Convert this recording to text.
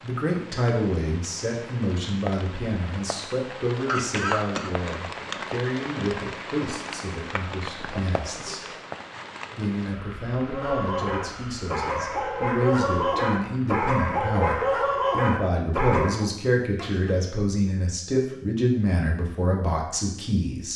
The great tidal waves set in motion by the piano has swept over the civilized world, carrying with it hosts of accomplished pianists. Gaining a profound knowledge of its resources, he raised it to an independent power. Unified Repose was caricatured as posing in a stiff, rigid manner before a box of keys.